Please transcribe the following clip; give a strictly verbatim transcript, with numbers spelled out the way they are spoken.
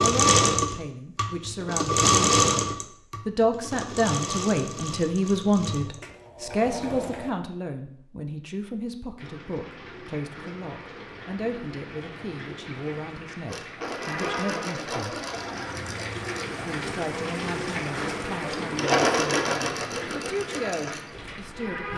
paling which surrounded him. The dog sat down to wait until he was wanted. Scarcely was the Count alone when he drew from his pocket a book, closed with a lock, and opened it with a key which he wore round his neck, and which meant empty. He was striking a hand hammer with a quiet hand. Petruchio! The steward